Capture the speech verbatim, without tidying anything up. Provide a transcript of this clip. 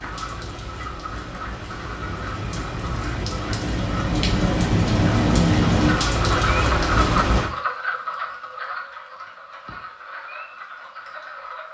(no speech)